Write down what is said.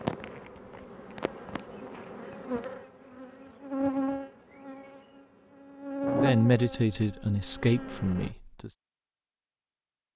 Then meditated an escape from me to